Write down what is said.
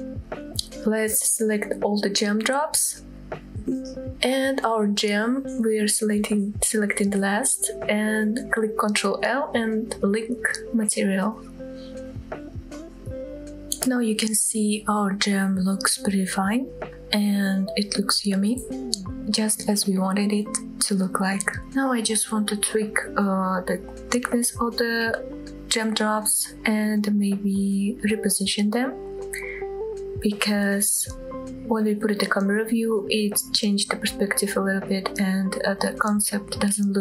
Let's select all the gem drops. And our gem, we're selecting the last, and click Ctrl L and link material. Now you can see our gem looks pretty fine and it looks yummy, just as we wanted it to look like. Now I just want to tweak the thickness of the gem drops and maybe reposition them, because when we put it in the camera view, it changed the perspective a little bit and the concept doesn't look